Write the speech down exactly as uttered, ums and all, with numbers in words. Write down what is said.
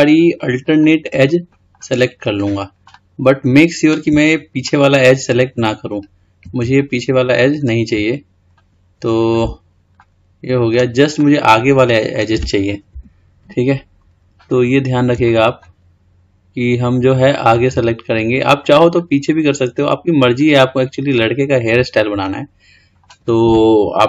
Alternate as select कर लूंगा, but make sure कि मैं पीछे वाला एज सेलेक्ट ना करूं, मुझे पीछे वाला एज नहीं चाहिए। तो ये हो गया, जस्ट मुझे आगे वाले एजेस चाहिए, ठीक है। तो ये ध्यान रखिएगा आप कि हम जो है आगे सेलेक्ट करेंगे, आप चाहो तो पीछे भी कर सकते हो, आपकी मर्जी है, आपको एक्चुअली लड़के का हेयर स्टाइल बनाना है तो आप